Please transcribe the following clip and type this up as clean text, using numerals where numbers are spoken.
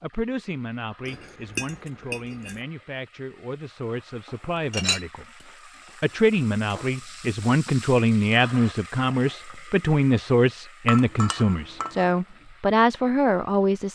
A producing monopoly is one controlling the manufacture or the source of supply of an article. A trading monopoly is one controlling the avenues of commerce between the source and the consumers. But as for her, always the